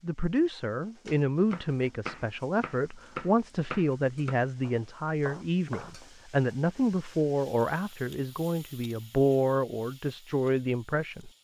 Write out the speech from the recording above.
The producer, in a mood to make a special effort, wants to feel that he has the entire evening, and that nothing before or after is going to be a bore or destroy the impression.